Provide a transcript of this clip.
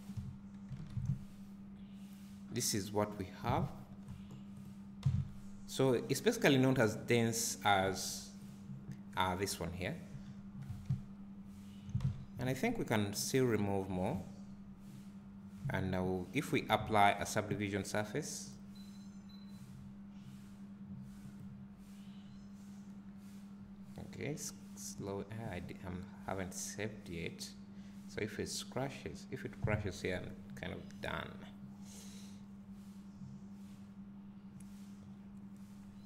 This is what we have. So it's basically not as dense as this one here. And I think we can still remove more. And now if we apply a subdivision surface, okay, slow. I haven't saved yet. So if it crashes here, I'm kind of done.